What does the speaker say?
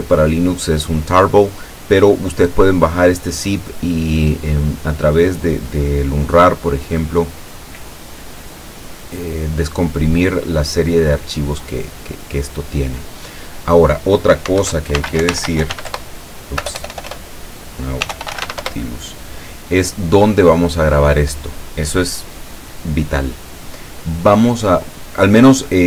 para Linux es un tarball, pero ustedes pueden bajar este zip y a través del Unrar, por ejemplo, descomprimir la serie de archivos que esto tiene. Ahora, otra cosa que hay que decir es dónde vamos a grabar esto. Eso es vital. Vamos a, al menos